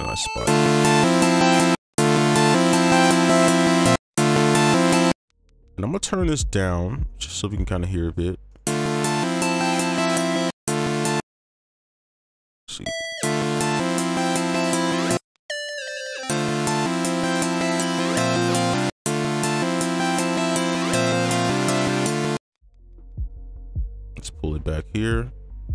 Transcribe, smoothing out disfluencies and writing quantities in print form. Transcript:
nice spot. And I'm gonna turn this down just so we can kind of hear a bit. Let's see. Let's pull it back here.